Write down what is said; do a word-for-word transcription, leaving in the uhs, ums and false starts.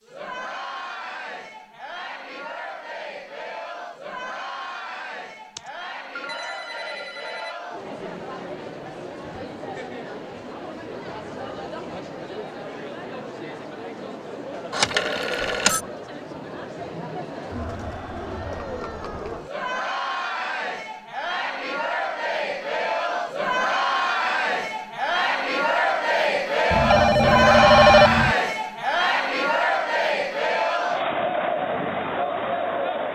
(no speech)